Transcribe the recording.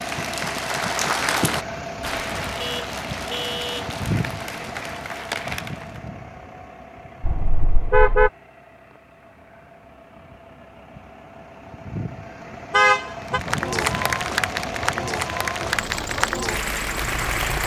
(no speech)